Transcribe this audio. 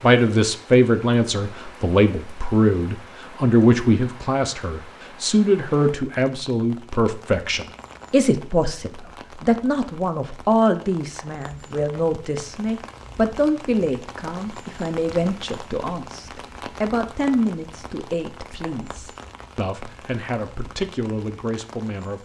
spite of this favored Lancer, the label prude, under which we have classed her, suited her to absolute perfection. Is it possible that not one of all these men will notice me? But don't be late, Count, if I may venture to ask. About 10 minutes to 8, please. And had a particularly graceful manner of